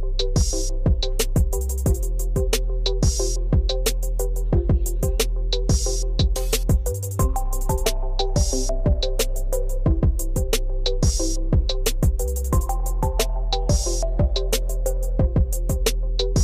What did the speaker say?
(no speech)